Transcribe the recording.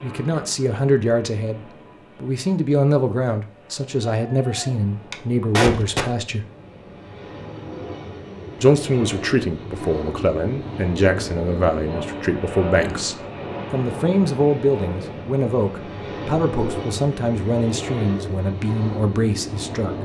We could not see 100 yards ahead, but we seemed to be on level ground, such as I had never seen in neighbor Wilbur's pasture. Johnston was retreating before McClellan, and Jackson and the valley must retreat before Banks. From the frames of old buildings, when of oak, powder post will sometimes run in streams when a beam or brace is struck.